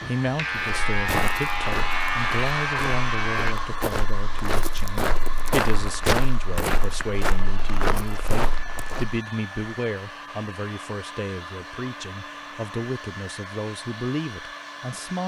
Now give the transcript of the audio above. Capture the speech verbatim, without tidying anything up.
He mounted the stairs on tiptoe and glided along the wall of the corridor to his chamber. It is a strange way of persuading me to your new faith, to bid me beware, on the very first day of your preaching, of the wickedness of those who believe it, and smile